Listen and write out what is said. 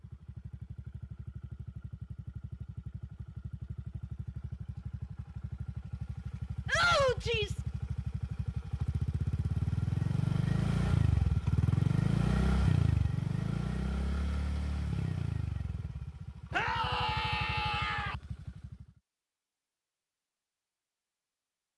Oh, jeez!